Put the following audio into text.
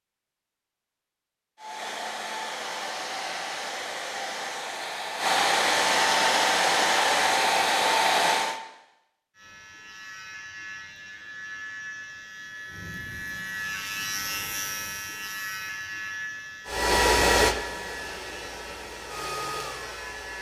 (no speech)